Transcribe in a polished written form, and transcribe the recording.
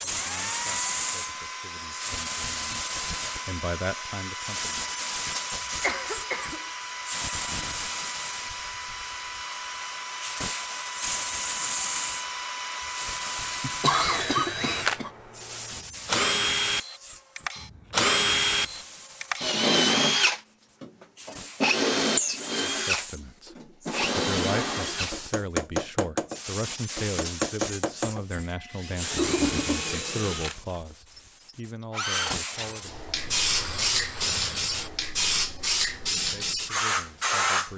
project activities came to an end, and by that time the company The Russian sailors exhibited some of their national dances with considerable applause, even although they followed a basic provisions of the